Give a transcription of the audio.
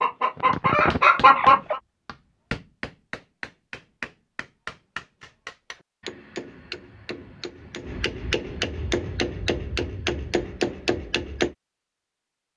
(no speech)